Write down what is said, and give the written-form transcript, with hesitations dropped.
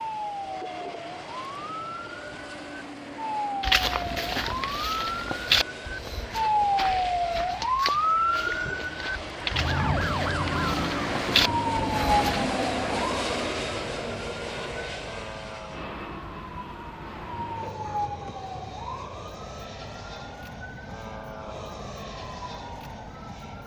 (no speech)